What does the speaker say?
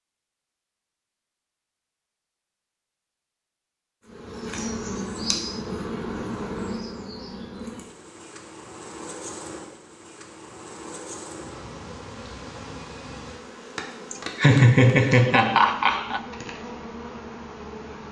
(no speech)